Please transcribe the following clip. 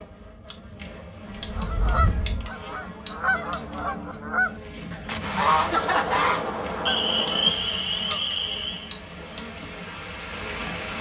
(no speech)